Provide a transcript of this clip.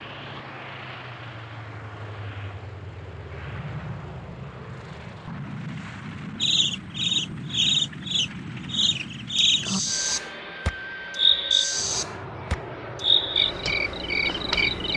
(no speech)